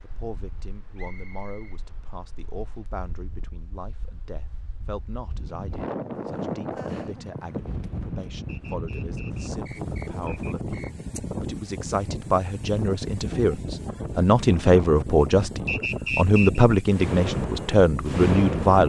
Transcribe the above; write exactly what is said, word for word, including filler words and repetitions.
The poor victim, who on the morrow was to pass the awful boundary between life and death, felt not, as I did, such deep and bitter agony. Probation followed Elizabeth's simple and powerful appeal, but it was excited by her generous interference, and not in favour of poor Justine, on whom the public indignation was turned with renewed violence.